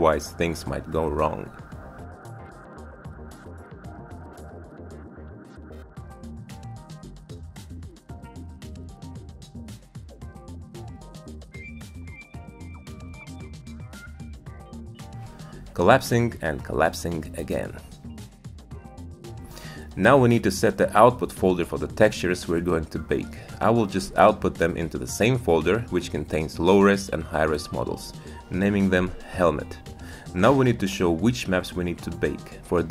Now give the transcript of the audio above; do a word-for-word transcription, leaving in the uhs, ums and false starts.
otherwise things might go wrong. Collapsing and collapsing again. Now we need to set the output folder for the textures we're going to bake. I will just output them into the same folder, which contains low-res and high-res models, naming them Helmet. Now we need to show which maps we need to bake. For